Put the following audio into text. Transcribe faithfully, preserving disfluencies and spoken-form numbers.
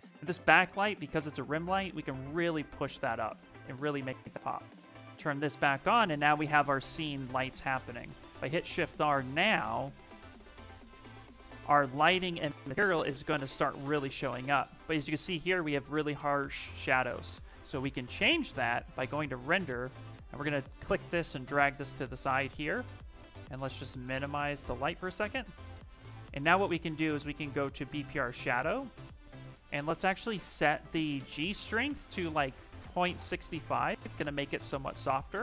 And this backlight, because it's a rim light, we can really push that up and really make it pop. Turn this back on, and now we have our scene lights happening. If I hit Shift R now, our lighting and material is going to start really showing up. But as you can see here, we have really harsh shadows. So we can change that by going to Render, and we're going to click this and drag this to the side here. And let's just minimize the light for a second. And now what we can do is we can go to B P R Shadow, and let's actually set the G strength to like zero point six five. It's going to make it somewhat softer.